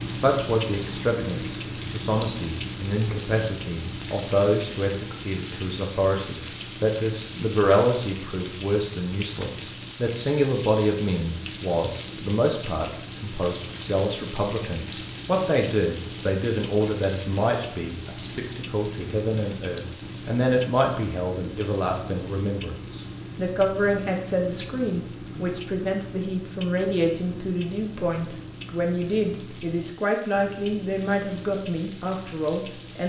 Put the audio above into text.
Such was the extravagance, dishonesty, and incapacity of those who had succeeded to his authority, that this liberality proved worse than useless. That singular body of men was, for the most part, composed of zealous republicans. What they did in order that it might be a spectacle to heaven and earth, and that it might be held in everlasting remembrance. The covering acts as a screen, which prevents the heat from radiating to the dew point. When you did, it is quite likely they might have got me, after all, and